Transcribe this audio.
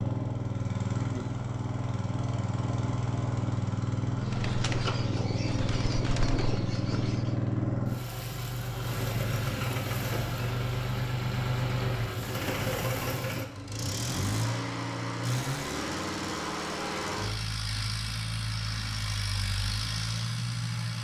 (no speech)